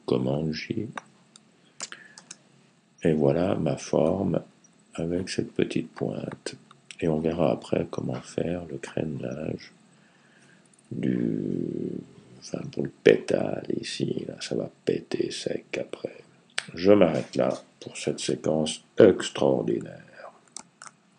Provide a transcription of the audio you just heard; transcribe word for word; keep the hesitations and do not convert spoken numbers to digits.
commande J. Et voilà ma forme avec cette petite pointe. Et on verra après comment faire le crénelage du, enfin pour le pétale ici. Là, ça va péter sec après. Je m'arrête là pour cette séquence extraordinaire.